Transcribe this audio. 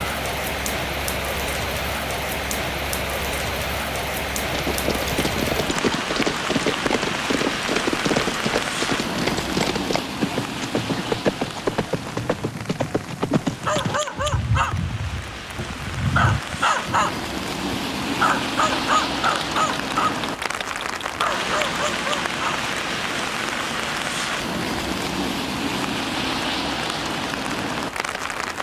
(no speech)